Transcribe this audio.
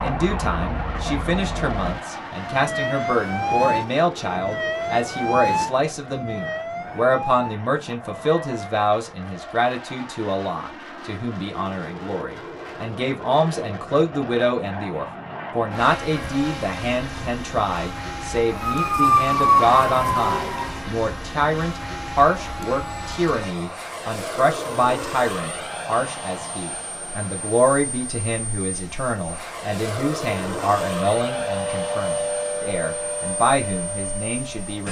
In due time, she finished her months, and casting her burden, bore a male child, as he were a slice of the moon. Whereupon the merchant fulfilled his vows in his gratitude to Allah, to whom be honor and glory, and gave alms and clothed the widow and the orphan. For not a deed the hand can try, save neath the hand of God on high, nor tyrant harsh work tyranny, uncrushed by tyrant, harsh as he. And the glory be to him who is eternal, and in whose hand are annulling and confirming the air, and by whom his name should be